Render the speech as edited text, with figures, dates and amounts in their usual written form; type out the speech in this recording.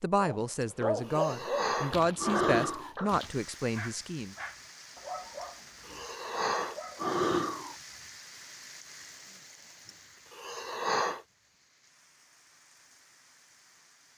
The Bible says there is a God, and God sees best not to explain his scheme.